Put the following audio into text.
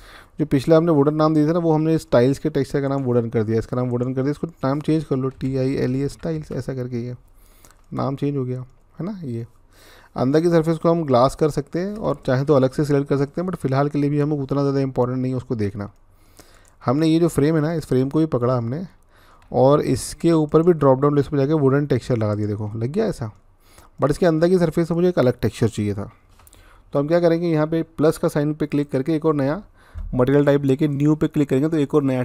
जो पिछले हमने वुडन नाम दिया था ना, वो हमने इस टाइल्स के टेक्सचर का नाम वुडन कर दिया, इसका नाम वुडन कर दिया। इसको नाम चेंज कर लो, TILES टाइल्स ऐसा करके, ये नाम चेंज हो गया है ना। ये अंदर की सरफेस को हम ग्लास कर सकते हैं और चाहे तो अलग से सिलेक्ट कर सकते हैं, बट फिलहाल के लिए भी हमें उतना ज़्यादा इंपॉर्टेंट नहीं है उसको देखना। हमने ये जो फ्रेम है ना, इस फ्रेम को भी पकड़ा हमने और इसके ऊपर भी ड्रॉप डाउन लिस्ट में जाके वुडन टेक्सचर लगा दिया, देखो लग गया ऐसा। बट इसके अंदर की सरफेस से मुझे एक अलग टेक्सचर चाहिए था, तो हम क्या करेंगे, यहाँ पे प्लस का साइन पे क्लिक करके एक और नया मटेरियल टाइप लेके न्यू पे क्लिक करेंगे तो एक और नया